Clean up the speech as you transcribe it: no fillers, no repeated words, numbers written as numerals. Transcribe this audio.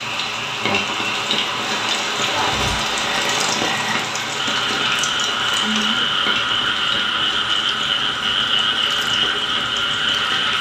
(no speech)